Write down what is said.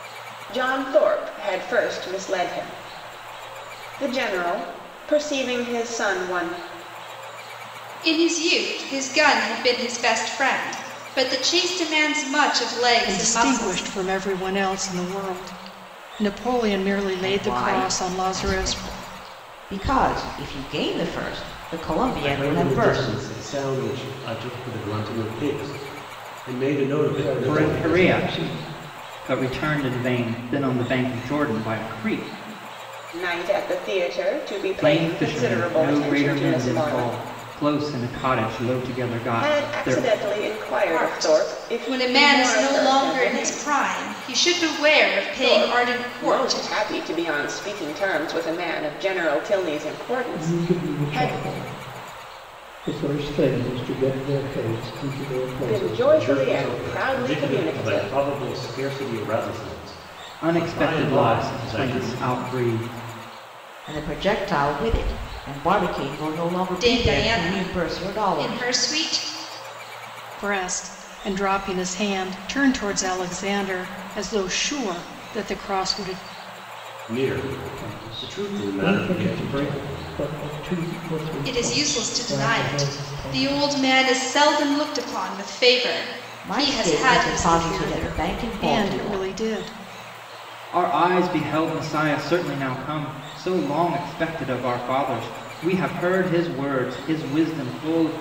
John Thorpe had first misled him. The general, perceiving his son in his youth, his gun had been his best friend, but the chase demands much of legs and muscles. Distinguished from everyone else in the world, Napoleon merely laid the cross on Lazare's. Because if you gain the first, the Columbiad would have burst. Sound which I took for the grunting of pigs, and made a note of it. For in Perea, but returned in vain, then on the bank of Jordan by a creek. Night at the theatre, to be paying considerable attention to Miss Marlowe. Close in a cottage, low together got. Had accidentally inquired of Thorpe if when a man is no longer in his prime, he should beware of paying ardent court. Most happy to be on speaking terms with a man of General Tilney's importance. The first thing is to get their heads into their places. Been joyfully and proudly communicative. Probable scarcity of resistance. Unexpected loss of swings outbreathed. And the projectile with it. And Barbicane will no longer be there to reimburse your dollars. In her sweet breast, and dropping his hand, turned towards Alexander, as though sure that the cross would have... Near. The truth of the matter it is useless to deny it. The old man is seldom looked upon with favor. He has had his and it really did. Our eyes beheld Messiah certainly now come, so long expected of our fathers. We have heard his words, his wisdom full of